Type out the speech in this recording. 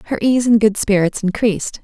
Her ease and good spirits increased.